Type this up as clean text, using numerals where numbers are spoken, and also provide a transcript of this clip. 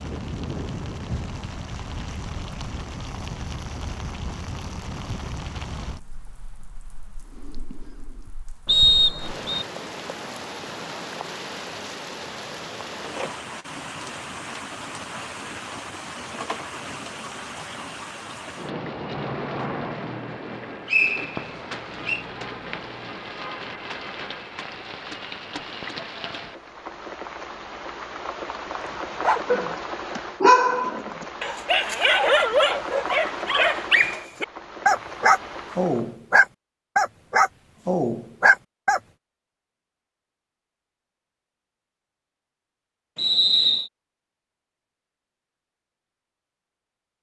Oh.